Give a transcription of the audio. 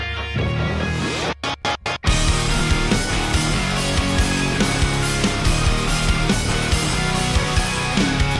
(no speech)